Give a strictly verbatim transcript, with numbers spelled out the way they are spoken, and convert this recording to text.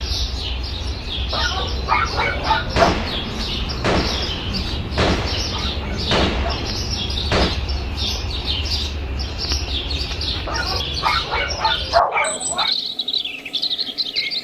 (no speech)